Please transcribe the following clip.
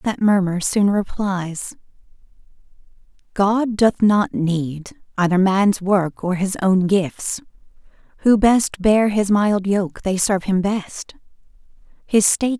that murmur soon replies, God doth not need either man's work or his own gifts. Who best bear his mild yoke, they serve him best. His stake